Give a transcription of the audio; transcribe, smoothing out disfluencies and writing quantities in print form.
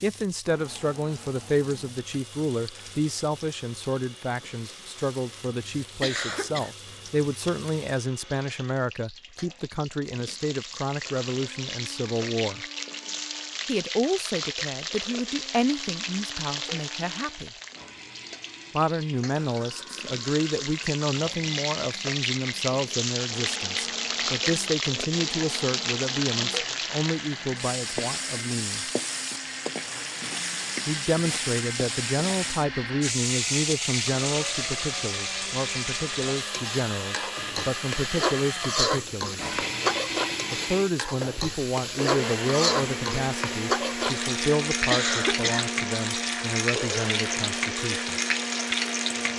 If instead of struggling for the favors of the chief ruler, these selfish and sordid factions struggled for the chief place itself, they would certainly, as in Spanish America, keep the country in a state of chronic revolution and civil war. He had also declared that he would do anything in his power to make her happy. Modern Numenalists agree that we can know nothing more of things in themselves than their existence, but this they continue to assert with a vehemence only equaled by its want of meaning. We demonstrated that the general type of reasoning is neither from generals to particulars, nor from particulars to generals, but from particulars to particulars. The third is when the people want either the will or the capacity to fulfill the part which belongs to them in a representative constitution.